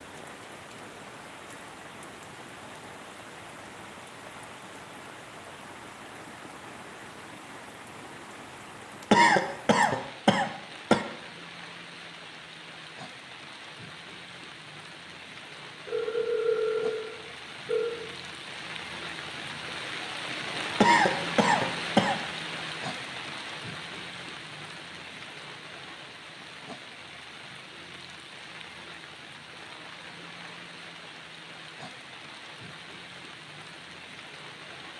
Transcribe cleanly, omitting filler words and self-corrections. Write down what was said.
(no speech)